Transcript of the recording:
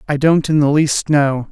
I don't in the least know.